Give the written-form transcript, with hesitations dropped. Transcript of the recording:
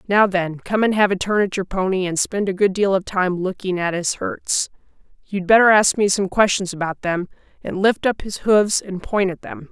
Now then, come and have a turn at your pony and spend a good deal of time looking at his hurts. You'd better ask me some questions about them, and lift up his hooves and point at them.